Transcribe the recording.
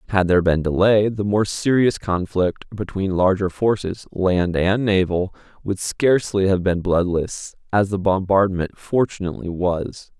Had there been delay, the more serious conflict between larger forces, land and naval, would scarcely have been bloodless, as the bombardment fortunately was.